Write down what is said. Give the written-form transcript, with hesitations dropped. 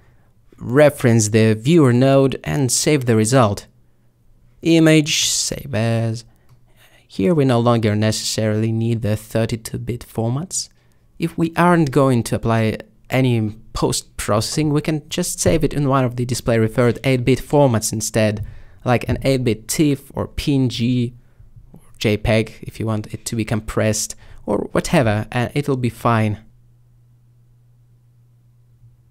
reference the viewer node and save the result. Image, save as. Here we no longer necessarily need the 32-bit formats. If we aren't going to apply any post-processing, we can just save it in one of the display-referred 8-bit formats instead, like an 8-bit TIFF or PNG or JPEG if you want it to be compressed or whatever, and it'll be fine.